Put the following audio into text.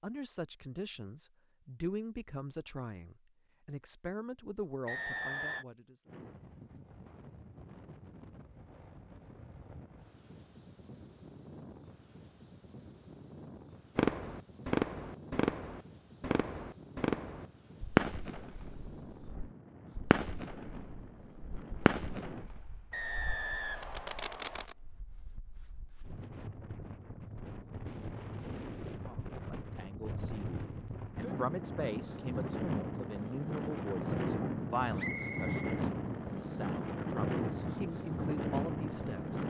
Under such conditions, doing becomes a trying, an experiment with the world to find out what it is. From its base came a tumult of innumerable voices, violent percussions, and the sound of trumpets. Speaking includes all of these steps.